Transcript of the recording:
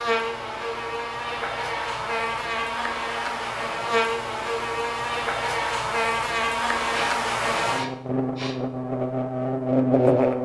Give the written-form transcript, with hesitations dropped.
(no speech)